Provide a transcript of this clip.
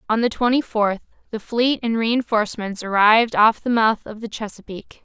On the 24th, the fleet and reinforcements arrived off the mouth of the Chesapeake.